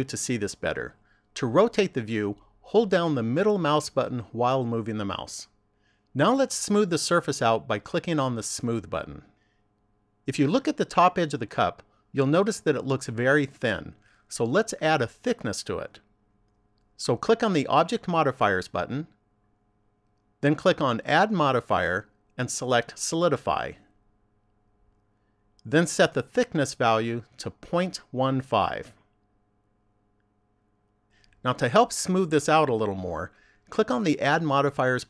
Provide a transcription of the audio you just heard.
to see this better. To rotate the view, hold down the middle mouse button while moving the mouse. Now let's smooth the surface out by clicking on the Smooth button. If you look at the top edge of the cup, you'll notice that it looks very thin, so let's add a thickness to it. So click on the Object Modifiers button, then click on Add Modifier and select Solidify. Then set the thickness value to 0.15. Now to help smooth this out a little more, click on the Add Modifiers